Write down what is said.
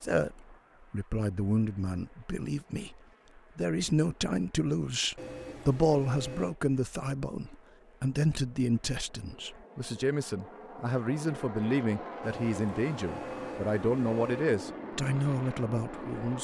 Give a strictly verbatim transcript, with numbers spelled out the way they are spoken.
"Sir," replied the wounded man, "believe me, there is no time to lose. The ball has broken the thigh bone and entered the intestines." "Mister Jameson, I have reason for believing that he is in danger, but I don't know what it is." "I know a little about wounds,